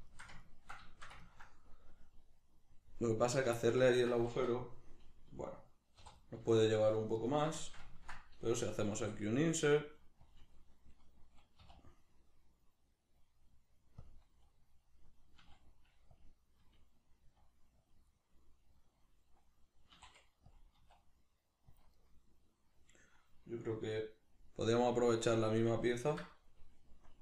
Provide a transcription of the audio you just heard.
Lo que pasa es que hacerle ahí el agujero, bueno, nos puede llevar un poco más, pero si hacemos aquí un insert, yo creo que podríamos aprovechar la misma pieza